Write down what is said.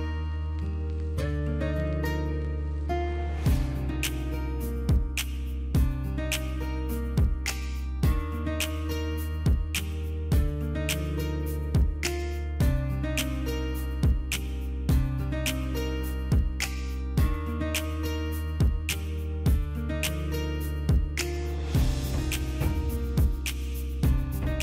(no speech)